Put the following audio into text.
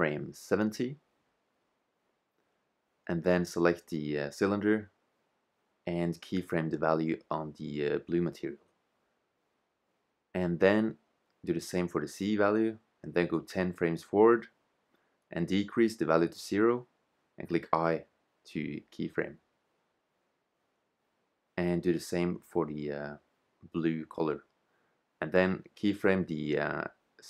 frame 70, and then select the cylinder and keyframe the value on the blue material. And then do the same for the C value, and then go 10 frames forward and decrease the value to 0 and click I to keyframe. And do the same for the blue color. And then keyframe the